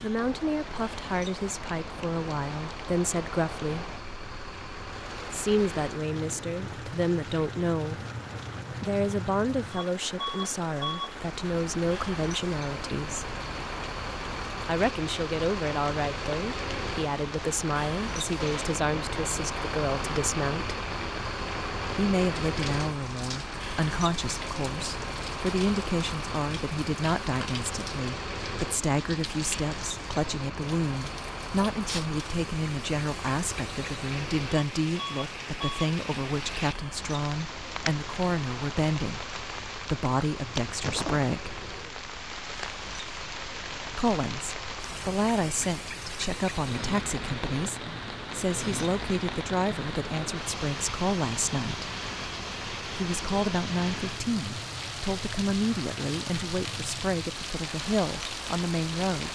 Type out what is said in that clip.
The mountaineer puffed hard at his pipe for a while, then said gruffly, "Seems that way, mister, to them that don't know. There is a bond of fellowship in sorrow that knows no conventionalities." "I reckon she'll get over it all right, though," he added with a smile as he raised his arms to assist the girl to dismount. He may have lived an hour or more, unconscious of course, for the indications are that he did not die instantly, but staggered a few steps, clutching at the wound. Not until he had taken in the general aspect of the room did Dundee look at the thing over which Captain Strong and the coroner were bending, the body of Dexter Sprague. "Collins, the lad I sent to check up on the taxi companies, says he's located the driver that answered Sprague's call last night. He was called about 9:15, told to come immediately and to wait for Sprague at the foot of the hill on the main road.